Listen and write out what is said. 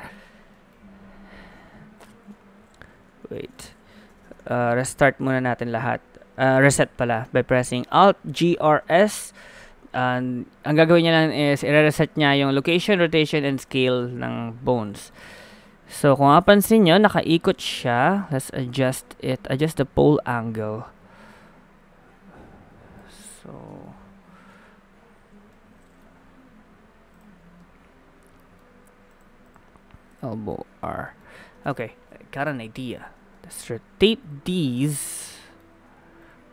Wait. Restart muna natin lahat. Reset pala by pressing Alt-GRS. Ang gagawin niya lang is i-reset niya yung location, rotation, and scale ng bones. So, kung mapansin nyo, nakaikot siya. Let's adjust it. Adjust the pole angle. So, elbow R. Okay, I got an idea. Let's rotate these